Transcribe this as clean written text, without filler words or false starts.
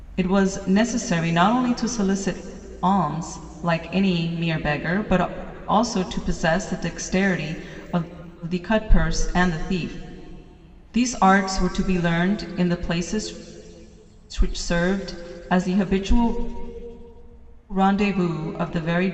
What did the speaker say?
It was necessary not only to solicit alms like any mere beggar, but also to possess the dexterity of the cutpurse and the thief. These arts were to be learned in the places which served as the habitual rendezvous of the very